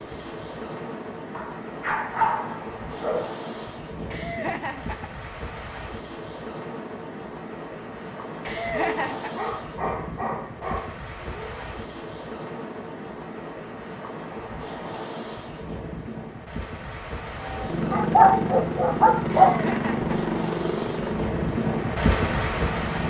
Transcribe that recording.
(no speech)